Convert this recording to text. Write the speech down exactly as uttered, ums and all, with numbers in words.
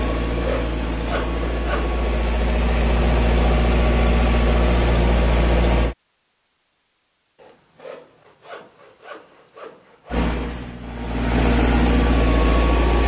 (no speech)